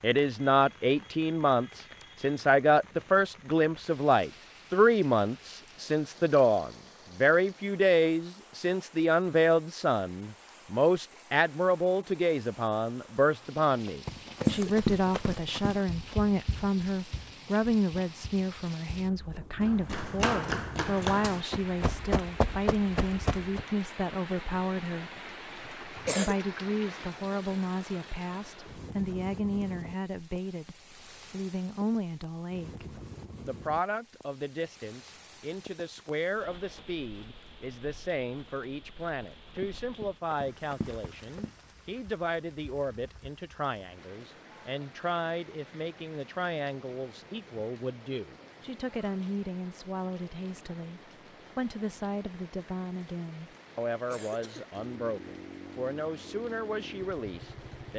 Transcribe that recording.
It is not 18 months since I got the first glimpse of light, 3 months since the dawn, very few days since the unveiled sun, most admirable to gaze upon, burst upon me. She ripped it off with a shudder and flung it from her, rubbing the red smear from her hands with a kind of horror. For a while she lay still, fighting against the weakness that overpowered her, and by degrees the horrible nausea passed, and the agony in her head abated, leaving only a dull ache. The product of the distance into the square of the speed is the same for each planet. To simplify calculation, he divided the orbit into triangles and tried if making the triangles equal would do. She took it unheeding and swallowed it hastily, went to the side of the divan again. However, was unbroken, for no sooner was she released